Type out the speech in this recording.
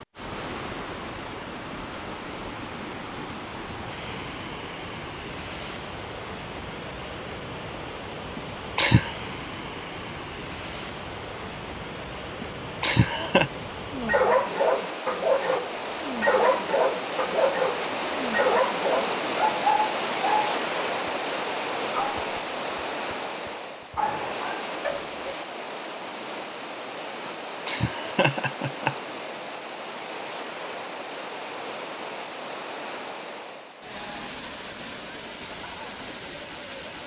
(no speech)